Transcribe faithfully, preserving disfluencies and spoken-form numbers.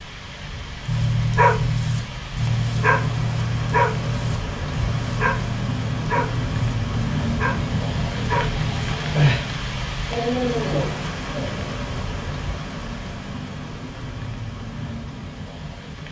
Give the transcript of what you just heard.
(no speech)